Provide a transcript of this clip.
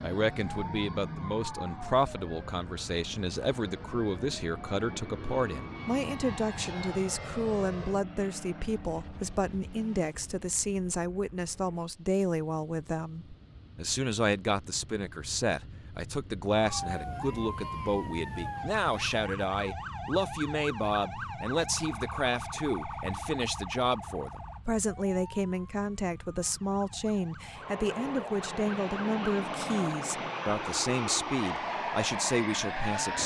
I reckon 'twould be about the most unprofitable conversation as ever the crew of this here cutter took a part in. My introduction to these cruel and bloodthirsty people is but an index to the scenes I witnessed almost daily while with them. As soon as I had got the spinnaker set, I took the glass and had a good look at the boat we had beat. "Now," shouted I, "luff you may, Bob, and let's heave the craft to and finish the job for them." Presently they came in contact with a small chain, at the end of which dangled a number of keys. About the same speed, I should say we shall pass